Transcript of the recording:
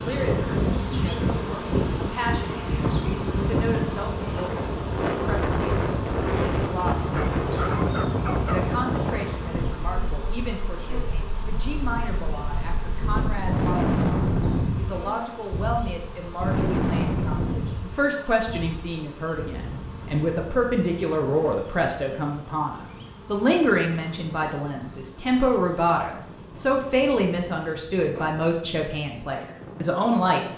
lyric, you know, passionate, with a note of self-indulgence and presentation that links love and ambition, with a concentration that is remarkable even for Chopin. The G minor ballade after Conrad Marlinov is a logical, well-knit, and largely planned composition. The first questioning theme is heard again, and with a perpendicular roar, the presto comes upon us. The lingering mentioned by Delaunay is tempo rubato, so fatally misunderstood by most Chopin players. His own light